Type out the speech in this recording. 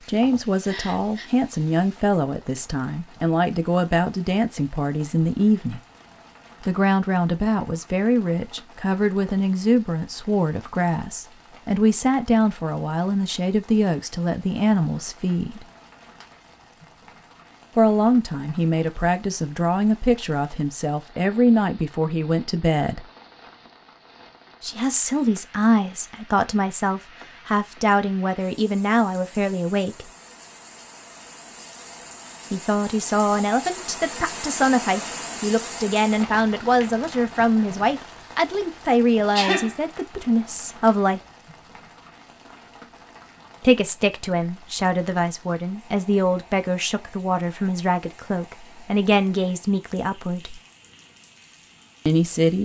James was a tall, handsome young fellow at this time, and liked to go about to dancing parties in the evening. The ground round about was very rich, covered with an exuberant sward of grass, and we sat down for a while in the shade of the oaks to let the animals feed. For a long time he made a practice of drawing a picture of himself every night before he went to bed. "She has Sylvie's eyes," I thought to myself, half doubting whether even now I were fairly awake. He thought he saw an elephant that practised on a fife. He looked again and found it was a letter from his wife. At length I realized, he said, the bitterness of life. "Take a stick to him," shouted the Vice-Warden, as the old beggar shook the water from his ragged cloak, and again gazed meekly upward. "Any city?"